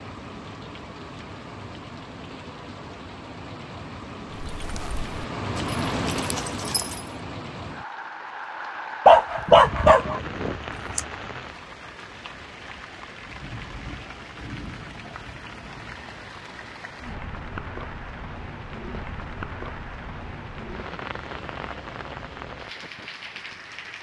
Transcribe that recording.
(no speech)